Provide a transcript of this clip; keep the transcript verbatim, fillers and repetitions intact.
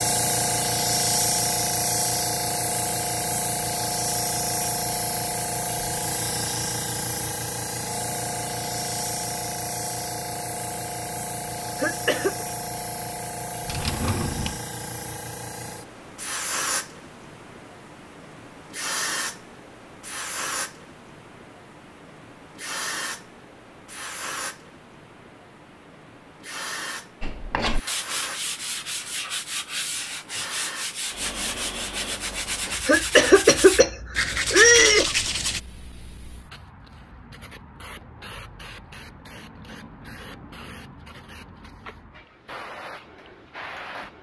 (no speech)